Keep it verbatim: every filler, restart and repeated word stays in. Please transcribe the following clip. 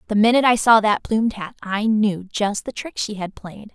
The minute I saw that plumed hat, I knew just the trick she had played.